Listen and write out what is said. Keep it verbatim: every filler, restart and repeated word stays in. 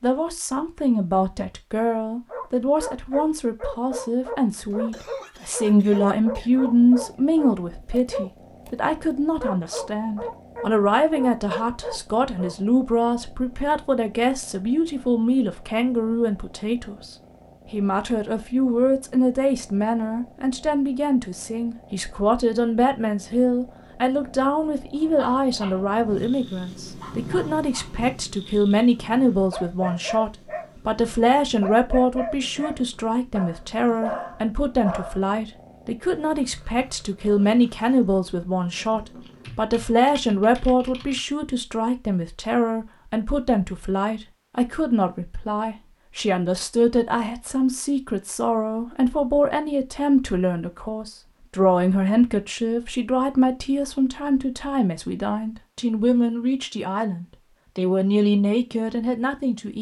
There was something about that girl that was at once repulsive and sweet, a singular impudence mingled with pity that I could not understand. On arriving at the hut, Scott and his lubras prepared for their guests a beautiful meal of kangaroo and potatoes. He muttered a few words in a dazed manner and then began to sing. He squatted on Batman's Hill and looked down with evil eyes on the rival immigrants. They could not expect to kill many cannibals with one shot, but the Flash and Rapport would be sure to strike them with terror and put them to flight. They could not expect to kill many cannibals with one shot, but the Flash and Rapport would be sure to strike them with terror and put them to flight. I could not reply. She understood that I had some secret sorrow and forbore any attempt to learn the cause. Drawing her handkerchief, she dried my tears from time to time as we dined. Teen women reached the island. They were nearly naked and had nothing to eat.